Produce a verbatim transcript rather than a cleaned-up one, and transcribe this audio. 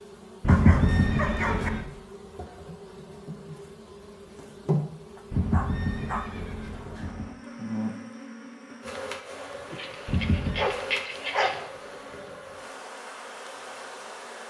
(no speech)